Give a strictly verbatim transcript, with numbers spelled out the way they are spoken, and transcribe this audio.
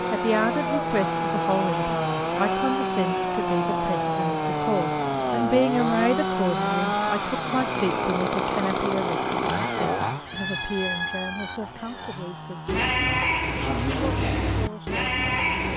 At the ardent request of the whole empire, I condescended to be the president of the court; and being arrayed accordingly, I took my seat beneath a canopy erected in the centre, to have a peering canvas of comfortably situated chairs, before the applause rose.